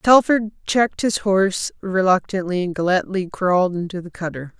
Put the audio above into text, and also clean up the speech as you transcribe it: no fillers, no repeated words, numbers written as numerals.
Telford checked his horse reluctantly and Galletly crawled into the cutter.